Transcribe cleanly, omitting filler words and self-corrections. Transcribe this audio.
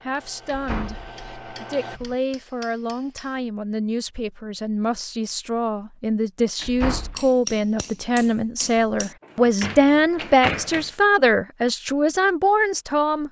Half stunned, Dick lay for a long time on the newspapers and musty straw in the disused coal bin of the tenement cellar. "Was Dan Baxter's father, as true as I'm born, Tom,"